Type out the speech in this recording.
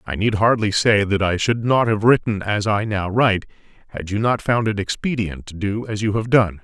I need hardly say that I should not have written as I now write, had you not found it expedient to do as you have done.